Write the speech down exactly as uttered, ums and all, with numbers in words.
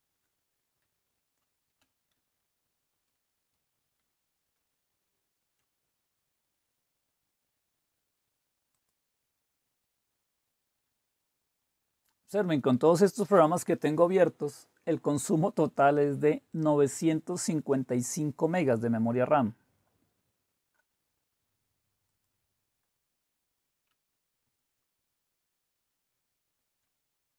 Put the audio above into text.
Observen, con todos estos programas que tengo abiertos, el consumo total es de novecientos cincuenta y cinco megas de memoria RAM.